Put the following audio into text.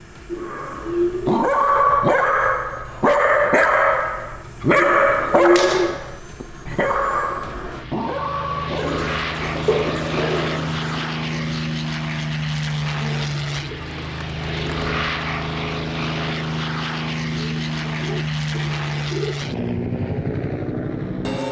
(no speech)